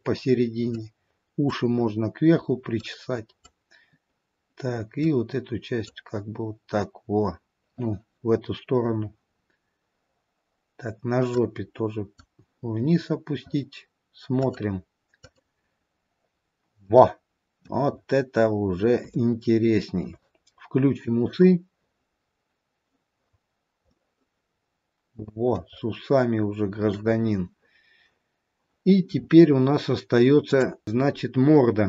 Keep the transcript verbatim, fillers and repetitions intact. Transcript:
посередине. Уши можно кверху причесать. Так, и вот эту часть как бы вот так, во, ну, в эту сторону. Так, на жопе тоже вниз опустить. Смотрим. Во, вот это уже интересней. Включим усы. Во, с усами уже гражданин. И теперь у нас остается, значит, морда.